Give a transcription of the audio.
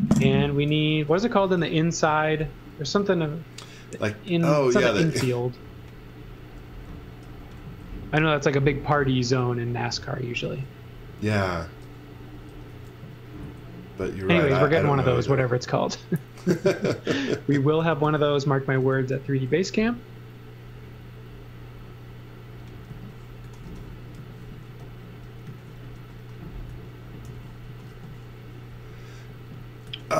And we need, what is it called in the inside? There's something like infield. I know that's like a big party zone in NASCAR usually. Yeah. But you're Anyways, right. We're getting one of those, whatever it's called. We will have one of those, mark my words, at 3D Base Camp.